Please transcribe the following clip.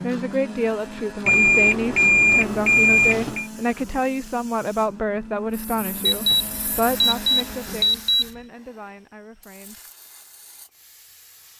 There's a great deal of truth in what you say, niece, returned Don Quixote, and I could tell you somewhat about birth that would astonish you. But not to mix up things human and divine, I refrain.